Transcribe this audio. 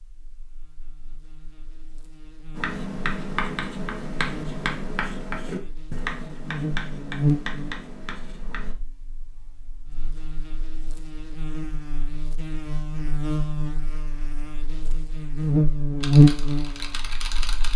(no speech)